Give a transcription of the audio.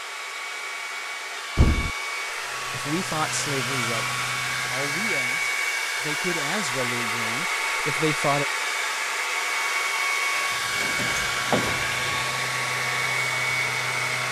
If we fought slavery right all we asked, they could as well learn if they fought it.